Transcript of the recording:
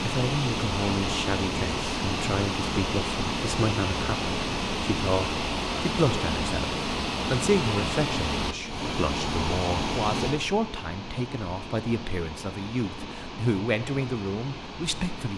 Then you go home in a shabby dress and try and just be blushing. This might not have happened, she thought. She blushed at herself, and seeing her reflection blushed the more. Was in a short time taken off by the appearance of a youth, who, entering the room, respectfully